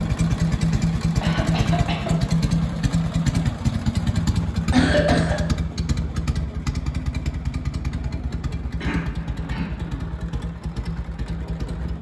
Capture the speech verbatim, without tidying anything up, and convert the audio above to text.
(no speech)